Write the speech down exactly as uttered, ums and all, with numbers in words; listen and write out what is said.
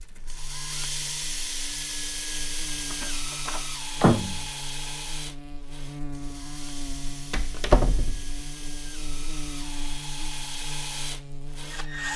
(no speech)